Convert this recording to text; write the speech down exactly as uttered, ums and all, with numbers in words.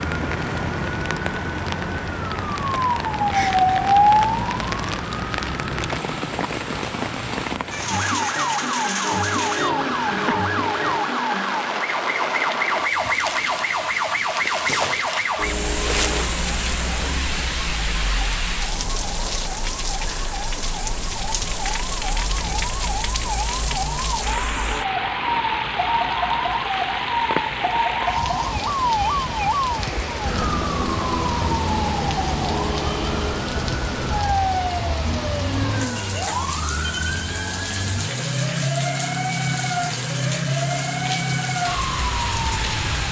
(no speech)